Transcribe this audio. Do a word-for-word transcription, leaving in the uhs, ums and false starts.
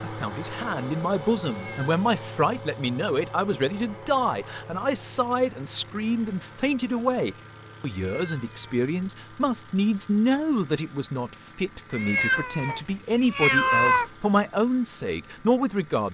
Now his hand in my bosom; and when my fright let me know it, I was ready to die; and I sighed, and screamed, and fainted away: for years and experience must needs know that it was not fit for me to pretend to be any body else for my own sake, nor with regard